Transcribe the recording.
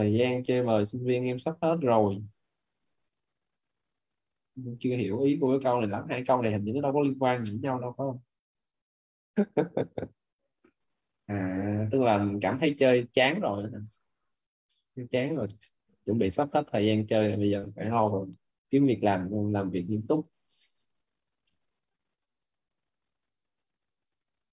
Thời gian chơi mời sinh viên em sắp hết rồi. Chưa hiểu ý của cái câu này lắm. Hai câu này hình như nó đâu có liên quan gì với nhau đâu, phải không? Tức là cảm thấy chơi chán rồi. Chán rồi, chuẩn bị sắp hết thời gian chơi, bây giờ phải lo rồi kiếm việc làm việc nghiêm túc.